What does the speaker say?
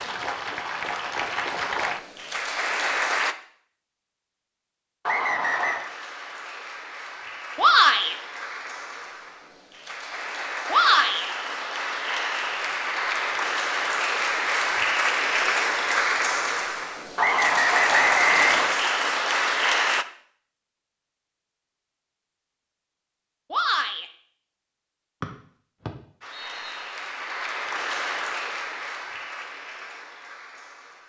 Why? Why? Why?